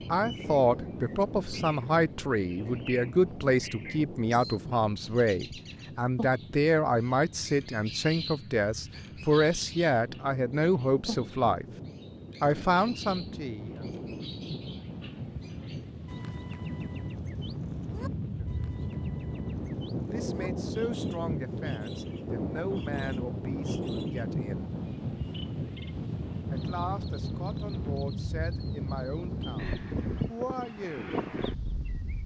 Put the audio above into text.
I thought the top of some high tree would be a good place to keep me out of harm's way, and that there I might sit and think of death, for as yet I had no hopes of life. I found some tea. This made so strong a fence that no man or beast could get in. At last a Scot on board said in my own tongue, "Who are you?"